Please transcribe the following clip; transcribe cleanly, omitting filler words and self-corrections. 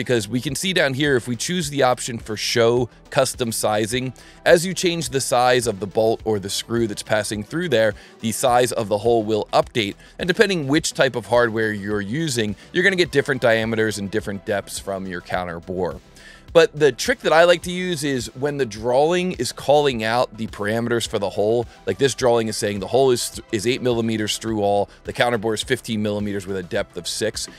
because we can see down here if we choose the option for show custom sizing, as you change the size of the bolt or the screw that's passing through there, the size of the hole will update. And depending which type of hardware you're using, you're going to get different diameters and different depths from your counter bore. But the trick that I like to use is when the drawing is calling out the parameters for the hole, like this drawing is saying the hole is 8 millimeters through all, the counter bore is 15 millimeters with a depth of 6.